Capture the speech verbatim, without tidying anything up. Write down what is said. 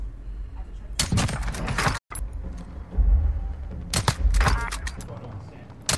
(no speech)